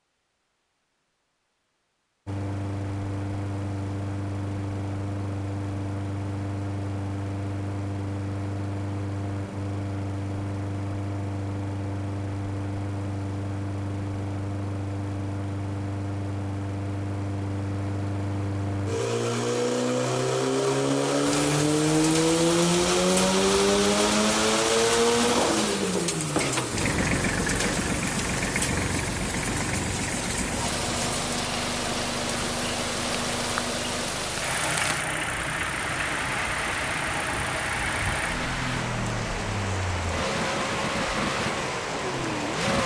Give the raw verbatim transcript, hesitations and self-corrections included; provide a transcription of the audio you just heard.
(no speech)